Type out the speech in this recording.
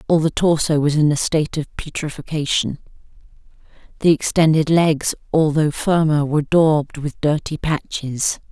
All the torso was in a state of putrefaction. The extended legs, although firmer, were daubed with dirty patches.